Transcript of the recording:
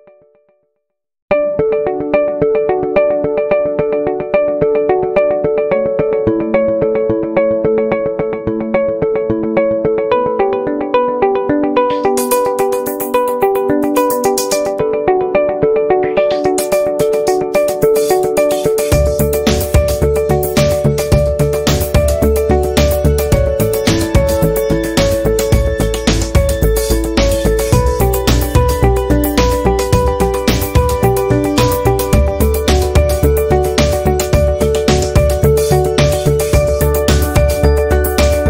(no speech)